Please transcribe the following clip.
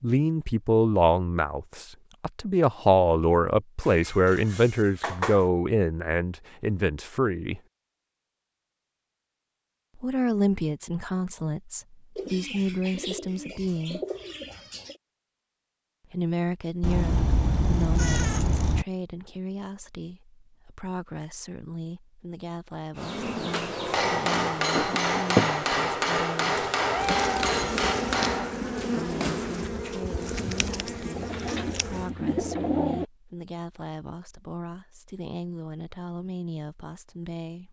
Lean people, long mouths ought to be a hall or a place where inventors could go in and invent free. What are Olympiads and consulates, these neighboring systems of being? In America and Europe, the nomads of trade and curiosity, a progress certainly from the Gath Lab Osteoboros to the Anglo and Italomania of Boston Bay.